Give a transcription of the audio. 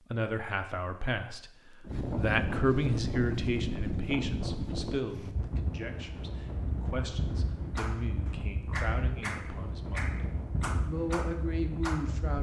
Another half-hour passed. That, curbing his irritation and impatience, was filled with conjectures and questions that anew came crowding in upon his mind. More a great wound shrouded